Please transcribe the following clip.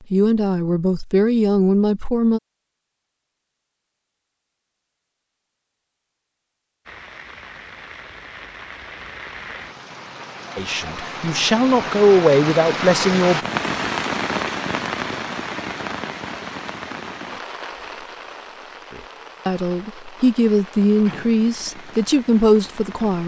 You and I were both very young when my poor mother... You shall not go away without blessing your... He giveth the increase that you composed for the choir.